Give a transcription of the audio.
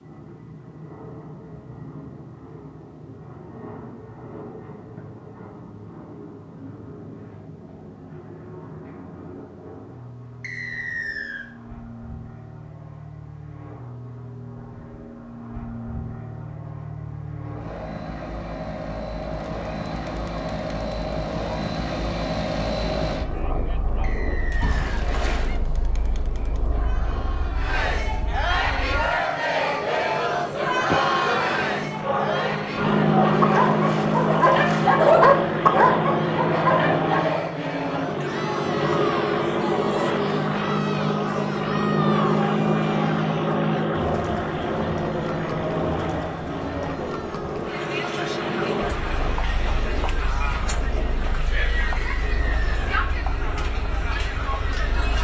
(no speech)